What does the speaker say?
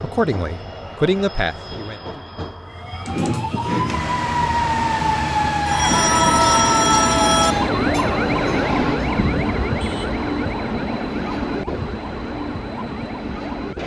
Accordingly, quitting the path he went.